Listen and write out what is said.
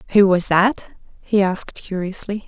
Who was that? He asked curiously.